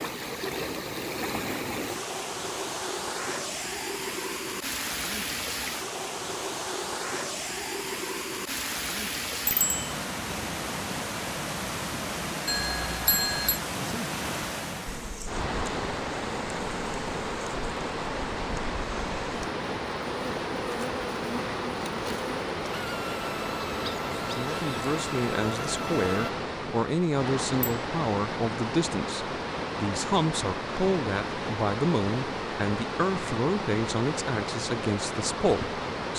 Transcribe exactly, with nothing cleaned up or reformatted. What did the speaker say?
First known as the square, or any other single power of the distance. These humps are pulled at by the moon, and the Earth rotates on its axis against this pull,